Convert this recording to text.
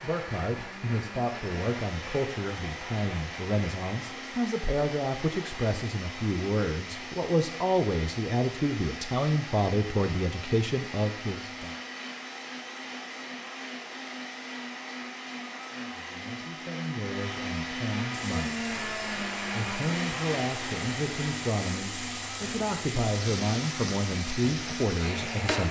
Burckhardt, in his thoughtful work on the culture of the time of the Renaissance, has a paragraph which expresses in a few words what was always the attitude of the Italian father toward the education of his son. Years and 10 months. Returning to last her interest in astronomy, which had occupied her mind for more than 3/4 of a century.